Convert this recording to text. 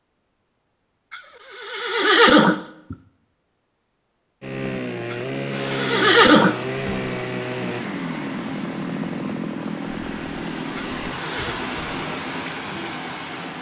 (no speech)